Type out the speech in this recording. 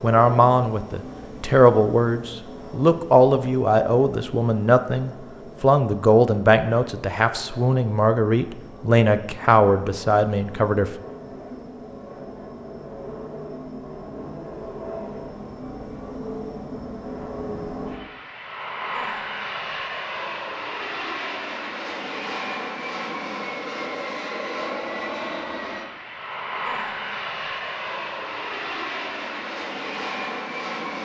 When Armand, with the terrible words, "Look, all of you, I owe this woman nothing," flung the gold and banknotes at the half-swooning Marguerite, Lena cowered beside me and covered her